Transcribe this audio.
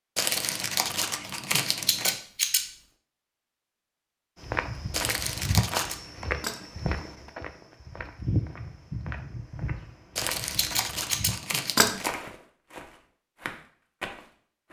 (no speech)